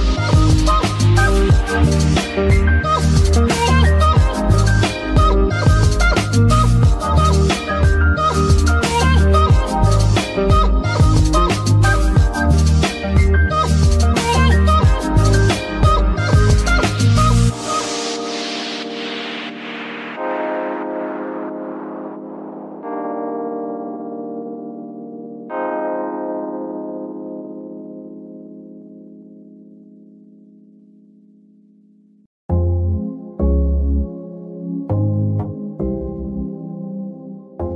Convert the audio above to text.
(no speech)